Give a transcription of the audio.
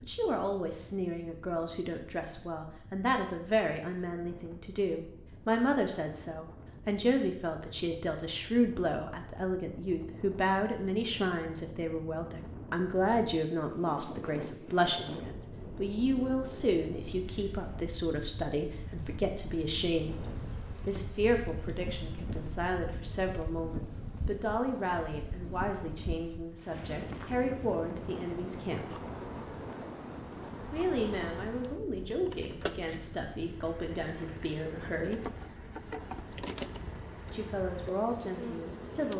But you are always sneering at girls who don't dress well, and that is a very unmanly thing to do. My mother said so." And Josie felt that she had dealt a shrewd blow at the elegant youth who bowed at many shrines if they were well decorated. "I'm glad you have not lost the grace of blushing yet, but you will soon if you keep up this sort of study and forget to be ashamed." This fearful prediction kept him silent for several moments, but Dolly rallied, and wisely changing the subject, carried war into the enemy's camp. "Really, ma'am, I was only joking," began Stuffy, gulping down his beer in a hurry. The two fellows were all gentlemen, civil